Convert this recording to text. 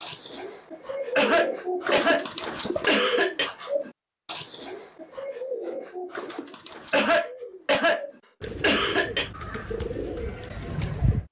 (no speech)